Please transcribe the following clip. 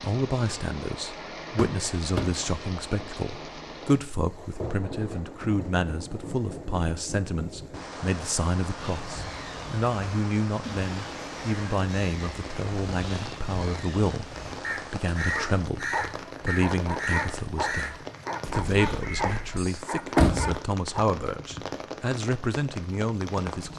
All the bystanders, witnesses of this shocking spectacle, good folk with primitive and crude manners but full of pious sentiments, made the sign of the cross, and I, who knew not then, even by name, of the terrible magnetic power of the will, began to tremble, believing that Agatha was dead. The Weber was naturally thick with Sir Thomas Hawerburch, as representing the only one of his